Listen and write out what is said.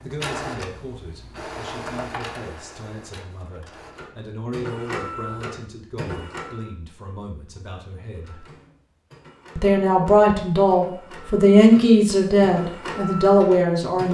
The girl is here quartered, as she found her face to answer her mother, and an aureole of brown-tinted gold gleamed for a moment about her head. They are now bright and dull, for the Yankees are dead, and the Delawares are in